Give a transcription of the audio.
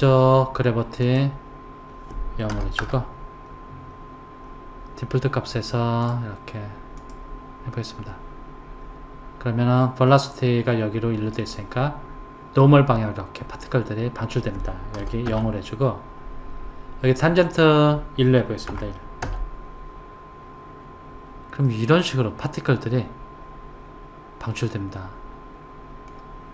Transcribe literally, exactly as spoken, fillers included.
저 그래버티 영을 해주고 디폴트 값에서 이렇게 해보겠습니다. 그러면은 velocity가 여기로 일로 되어 있으니까 노멀 방향으로 이렇게 파티클들이 방출됩니다. 여기 영을 해주고 여기 탄젠트 일로 해보겠습니다. 일. 그럼 이런 식으로 파티클들이 방출됩니다.